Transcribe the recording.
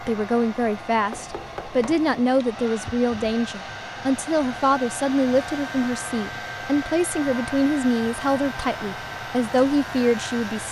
They were going very fast, but did not know that there was real danger, until her father suddenly lifted her from her seat and, placing her between his knees, held her tightly, as though he feared she would be